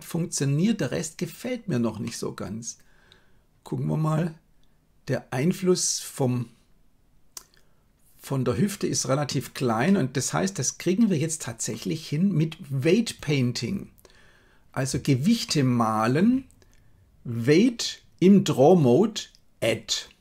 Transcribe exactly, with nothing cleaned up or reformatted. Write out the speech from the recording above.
funktioniert, der Rest gefällt mir noch nicht so ganz. Gucken wir mal. Der Einfluss vom, von der Hüfte ist relativ klein und das heißt, das kriegen wir jetzt tatsächlich hin mit Weight Painting. Also Gewichte malen, Weight im Draw Mode, Add.